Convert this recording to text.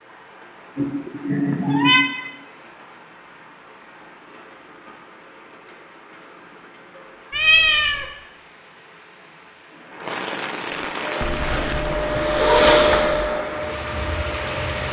(no speech)